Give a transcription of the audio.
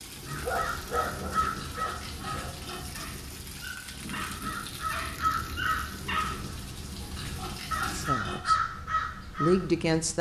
So, leagued against